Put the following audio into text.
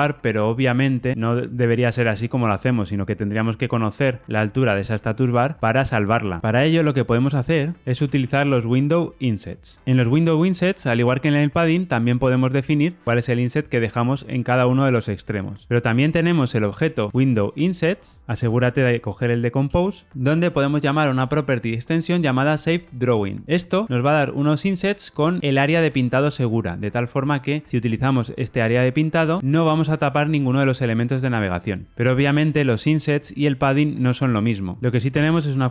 pero obviamente no debería ser así como lo hacemos, sino que tendríamos que conocer la altura de esa status bar para salvarla. Para ello lo que podemos hacer es utilizar los window insets. En los window insets, al igual que en el padding, también podemos definir cuál es el inset que dejamos en cada uno de los extremos. Pero también tenemos el objeto window insets, asegúrate de coger el de compose, donde podemos llamar a una property extensión llamada save drawing. Esto nos va a dar unos insets con el área de pintado segura, de tal forma que si utilizamos este área de pintado no vamos a tapar ninguno de los elementos de navegación. Pero obviamente los insets y el padding no son lo mismo. Lo que sí tenemos es una